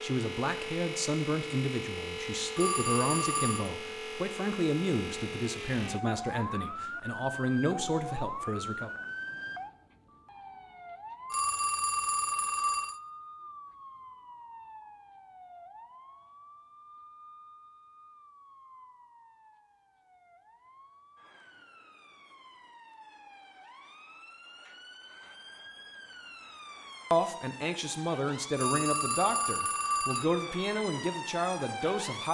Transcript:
She was a black-haired, sunburnt individual, and she stood with her arms akimbo, quite frankly amused at the disappearance of Master Anthony, and offering no sort of help for his recovery. An anxious mother, instead of ringing up the doctor, will go to the piano and give the child a dose of hot